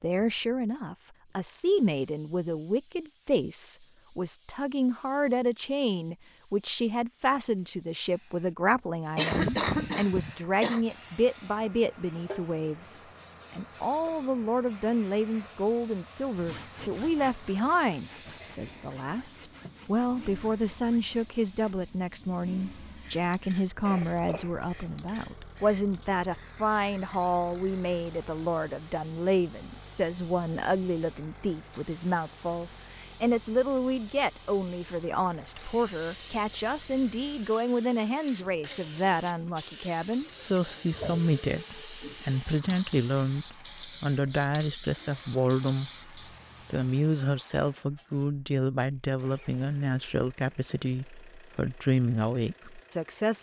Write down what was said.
There, sure enough, a sea maiden with a wicked face was tugging hard at a chain which she had fastened to the ship with a grappling iron, and was dragging it bit by bit beneath the waves. "And all the Lord of Dunlavin's gold and silver that we left behind," says the last. Well, before the sun shook his doublet next morning, Jack and his comrades were up and about. "Wasn't that a fine haul we made at the Lord of Dunlavin's?" says one ugly looking thief with his mouth full. "And it's little we'd get only for the honest porter. Catch us, indeed, going within a hen's race of that unlucky cabin." So she submitted, and presently learned, under dire stress of boredom, to amuse herself a good deal by developing a natural capacity for dreaming awake. Successful